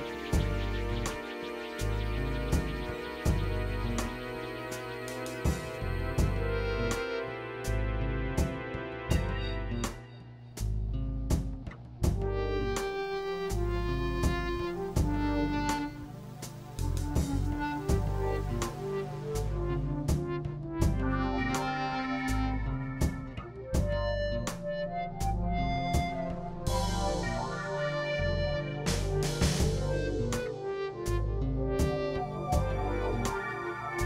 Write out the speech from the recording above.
(no speech)